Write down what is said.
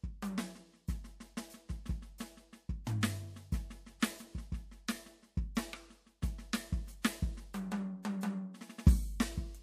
(no speech)